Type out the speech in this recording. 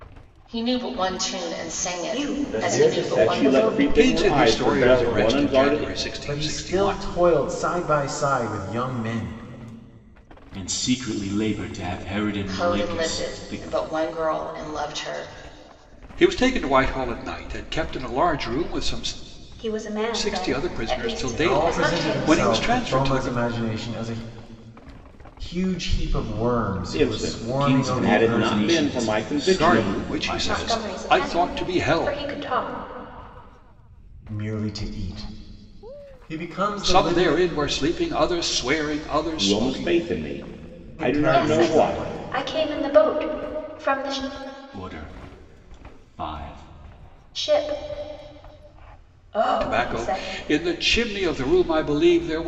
He knew but one tune and sang it, as he knew but one note. Page in his story was arrested in January 1661. But he still toiled side by side with young men, and secretly labored to have Herod and Meleagus but one girl and loved her. He was taken to Whitehall at night and kept in a large room with some 60 other prisoners till daylight, when he was transferred to imagination as a huge heap of worms. It was swarming over had it not been for my conviction, which he says, I thought to be hell. Merely to eat. He becomes some therein were sleeping, others swearing, others smoking. Faith in me. I do not know why. I came in the boat from the Order 5. Ship. Oh, tobacco. In the chimney of the room, I believe there